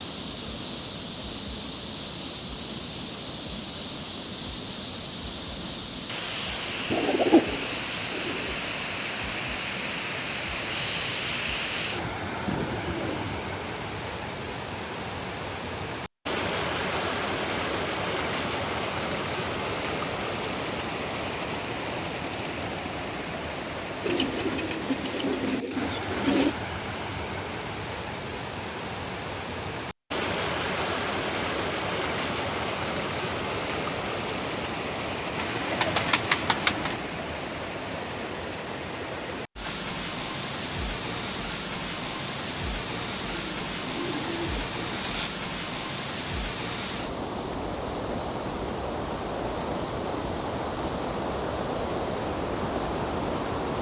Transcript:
(no speech)